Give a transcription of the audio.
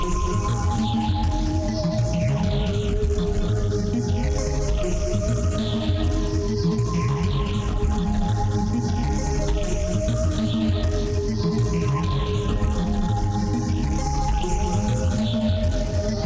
(no speech)